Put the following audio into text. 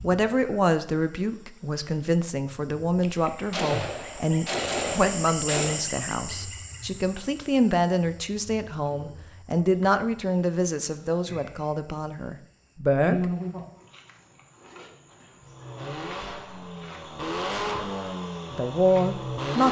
Whatever it was, the rebuke was convincing, for the woman dropped her bowl and went mumbling into the house. She completely abandoned her Tuesday at home and did not return the visits of those who had called upon her. Burke? The war, not